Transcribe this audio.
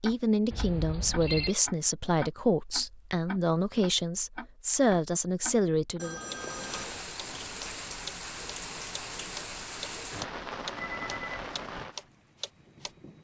even in the kingdoms where their business supplied the courts, and on occasions served as an auxiliary to the